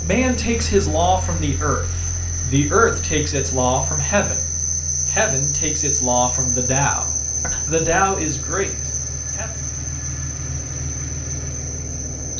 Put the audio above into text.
Man takes his law from the earth takes its law from heaven takes its law from the Tao. The Tao is great.